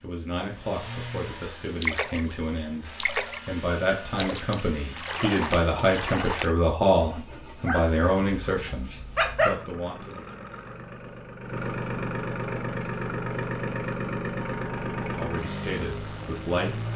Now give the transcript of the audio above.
It was 9 o'clock before the festivities came to an end, and by that time the company, heated by the high temperature of the hall and by their own exertions, felt the want of as already stated, with light,